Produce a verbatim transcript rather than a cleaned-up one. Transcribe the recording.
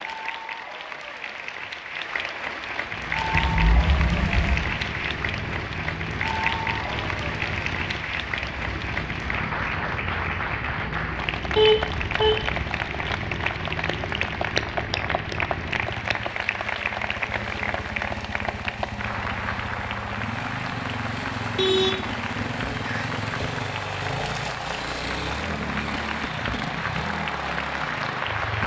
(no speech)